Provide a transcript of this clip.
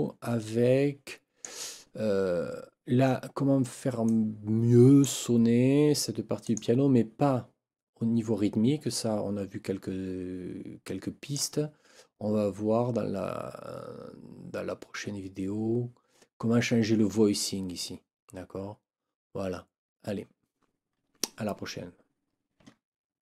avec comment faire mieux sonner cette partie du piano, mais pas au niveau rythmique. Ça, on a vu quelques pistes. On va voir dans la prochaine vidéo comment changer le voicing ici. D'accord? Voilà. Allez, à la prochaine.